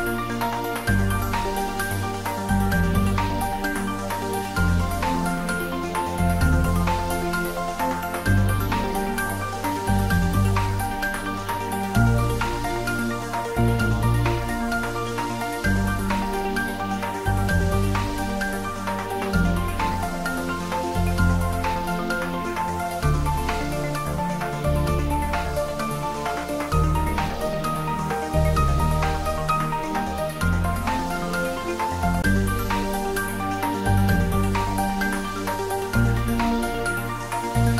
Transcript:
(no speech)